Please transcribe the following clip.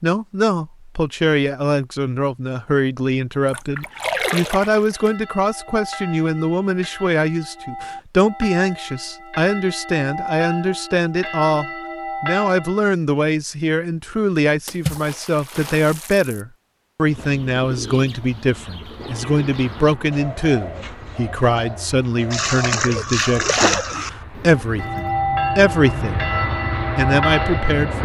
No, Pulcheria Alexandrovna hurriedly interrupted. You thought I was going to cross-question you in the womanish way I used to. Don't be anxious. I understand it all. Now I've learned the ways here, and truly I see for myself that they are better. Everything now is going to be different. It's going to be broken in two, he cried, suddenly returning to his dejection. Everything. And am I prepared for